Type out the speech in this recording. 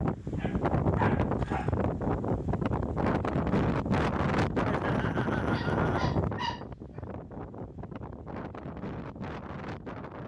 (no speech)